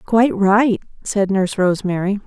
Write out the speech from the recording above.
"Quite right," said Nurse Rosemary.